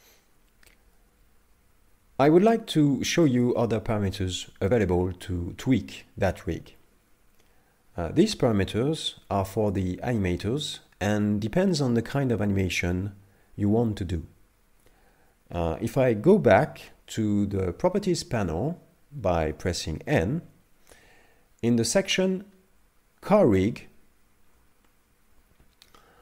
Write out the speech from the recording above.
I would like to show you other parameters available to tweak that rig. These parameters are for the animators and depends on the kind of animation you want to do. If I go back to the Properties panel by pressing N, in the section Car Rig,